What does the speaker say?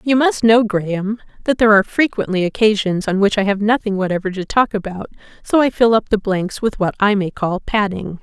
You must know, Graham, that there are frequently occasions on which I have nothing whatever to talk about, so I fill up the blanks with what I may call padding.